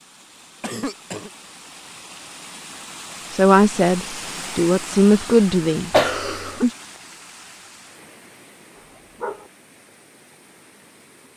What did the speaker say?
So I said, "Do what seemeth good to thee."